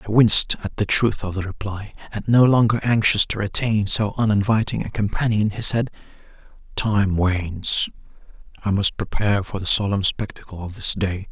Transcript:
I winced at the truth of the reply, and no longer anxious to retain so uninviting a companion, he said, "Time wanes. I must prepare for the solemn spectacle of this day.